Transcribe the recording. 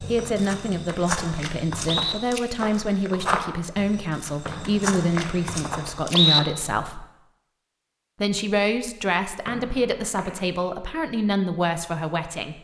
He had said nothing of the blotting paper incident, but there were times when he wished to keep his own counsel, even within the precincts of Scotland Yard itself. Then she rose, dressed, and appeared at the supper table, apparently none the worse for her wetting.